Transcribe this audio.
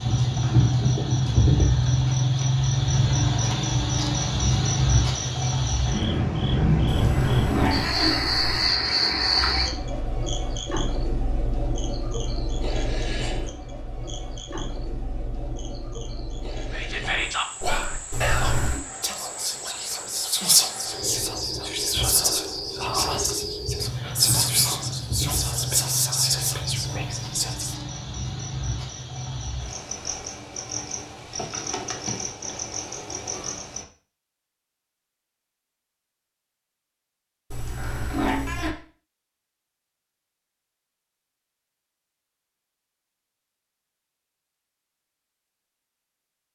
(no speech)